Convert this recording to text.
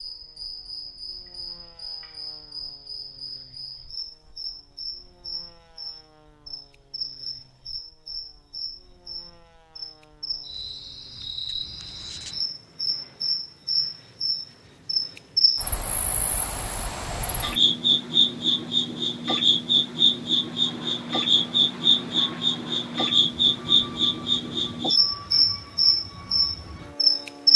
(no speech)